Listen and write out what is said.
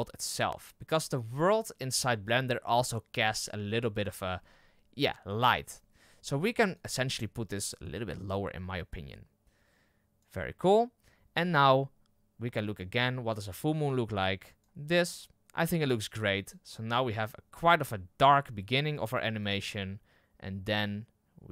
itself, because the world inside Blender also casts a little bit of a light. So we can essentially put this a little bit lower, in my opinion. Very cool. And now we can look again. What does a full moon look like? This, I think it looks great. So now we have quite of a dark beginning of our animation, and then